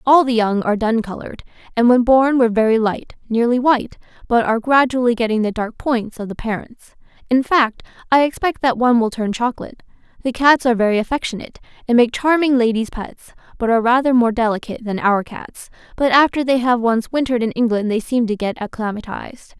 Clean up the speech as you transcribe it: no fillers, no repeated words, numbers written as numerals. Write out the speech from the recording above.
All the young are dun-colored, and when born were very light, nearly white, but are gradually getting the dark points of the parents. In fact, I expect that one will turn chocolate. The cats are very affectionate and make charming ladies' pets, but are rather more delicate than our cats. But after they have once wintered in England, they seem to get acclimatized.